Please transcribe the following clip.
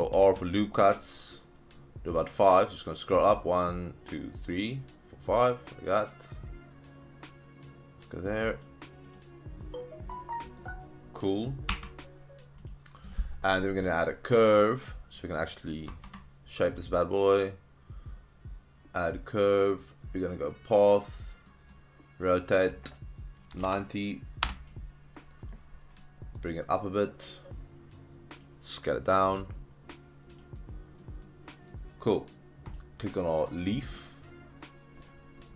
R for loop cuts, do about 5. Just gonna scroll up 1, 2, 3, 4, 5, like that. Let's go there. Cool. And then we're gonna add a curve, so we can actually shape this bad boy. Add a curve. We're gonna go path, rotate 90, bring it up a bit, scale it down. Cool. Click on our leaf.